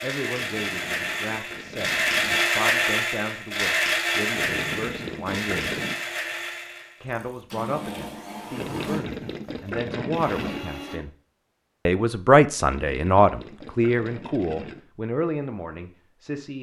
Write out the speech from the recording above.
Everyone waited when the draft was set, and Spotty bent down to the work, ready for his first flying race. Candle was brought up again, feet were burning, and then some water was cast in. It was a bright Sunday in autumn, clear and cool, when early in the morning, Sissy